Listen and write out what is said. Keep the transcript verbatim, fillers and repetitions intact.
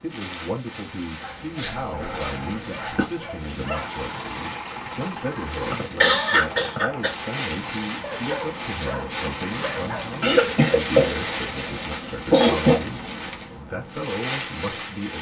It was wonderful to see how, by means of persisting in the network, young Featherhead managed to get all his family to look up to him as something uncommon. Did you notice that what was much better than always? That fellow must be a